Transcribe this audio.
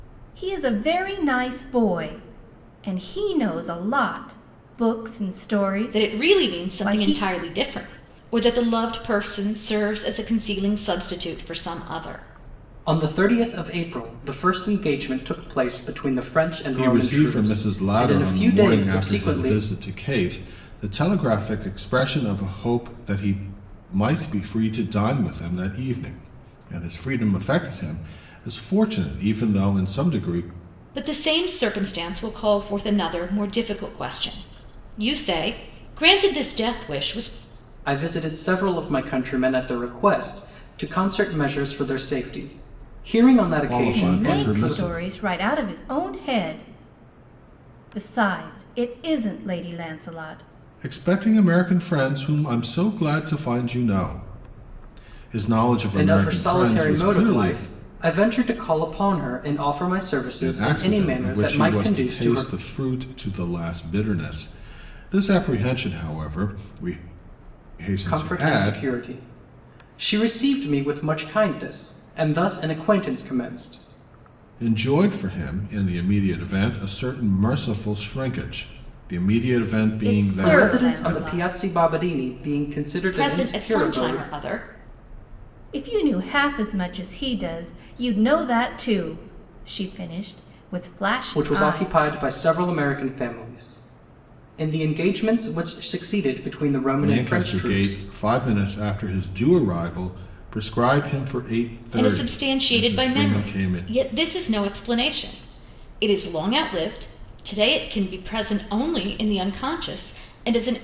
He is a very nice boy, and he knows a lot. Books and stories. That it really means something entirely different, or that the loved person serves as a concealing substitute for some other. On the 30th of April, the first engagement took place between the French and Roman troops. He received from Mrs. Ladder on the morning after his visit to Kate the telegraphic expression of a hope that he might be free to dine with them that evening, and his freedom affected him as fortunate, even though in some degree. But the same circumstance will call forth another, more difficult question. You say, granted this death wish was... I visited several of my countrymen at their request to concert measures for their safety. Hearing on that occasion... Makes stories right out of his own head. Besides, it isn't Lady Lancelot. Expecting American friends whom I'm so glad to find you know. His knowledge of American friends was clearly... And of her solitary mode of life, I ventured to call upon her and offer my services in any manner that might conduce to her... the fruit to the last bitterness. This apprehension, however, we hasten comfort to add... and security. She received me with much kindness, and thus an acquaintance commenced. Enjoyed for him, in the immediate event, a certain merciful shrinkage. The immediate event being that... The residence of the Piazzi Barberini being considered an insecure at some time or other. If you knew half as much as he does, you'd know that too, she finished, with flashing which was eyes. Occupied by several American families. In the engagements which succeeded between the Roman and French troops... Gate, 5 minutes after his due arrival, prescribed him for 8:30. And is substantiated by memory. Yet this is no explanation. It is long outlived. Today it can be present only in the unconscious, and is an